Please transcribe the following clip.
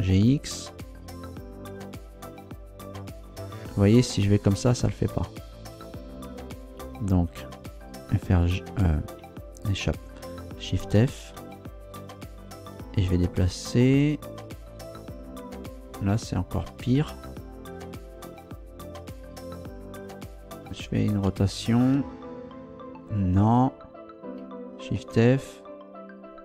GX. Vous voyez, si je vais comme ça, ça le fait pas. Donc, échappe, Shift F. Et je vais déplacer. Là, c'est encore pire. Je fais une rotation. Non. Shift F.